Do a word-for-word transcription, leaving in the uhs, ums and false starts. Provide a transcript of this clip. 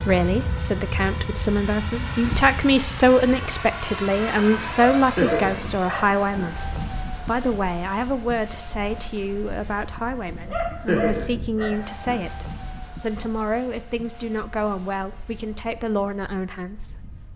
"Really?" said the Count with some embarrassment. "You attack me so unexpectedly, and so like a ghost or a highwayman. By the way, I have a word to say to you about highwaymen, and I was seeking you to say it. Then tomorrow, if things do not go on well, we can take the law in our own hands."